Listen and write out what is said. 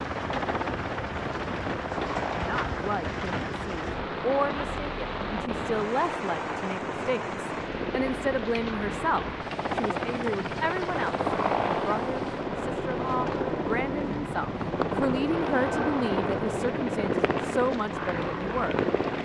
Not like being deceived or mistaken, and she's still less likely to make mistakes. And instead of blaming herself, she was angry with everyone else, her brother, sister-in-law, Brandon himself, for leading her to believe that his circumstances were so much better than they were.